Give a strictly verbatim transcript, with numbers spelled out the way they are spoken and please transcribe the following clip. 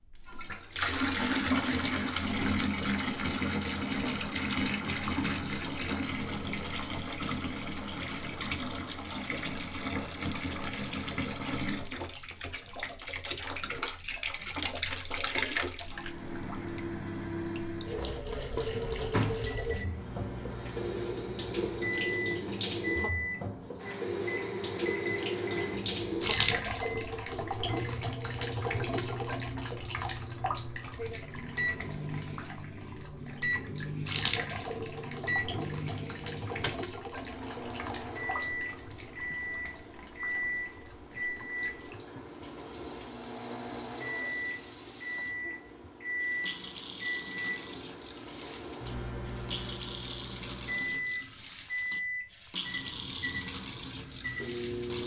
(no speech)